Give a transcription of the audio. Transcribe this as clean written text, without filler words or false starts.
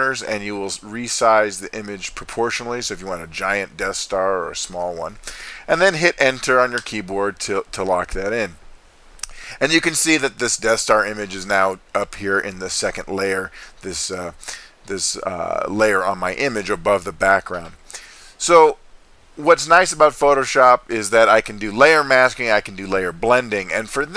and you will resize the image proportionally, so if you want a giant Death Star or a small one, and then hit enter on your keyboard to lock that in. And you can see that this Death Star image is now up here in the second layer, this layer on my image above the background. So what's nice about Photoshop is that I can do layer masking, I can do layer blending, and for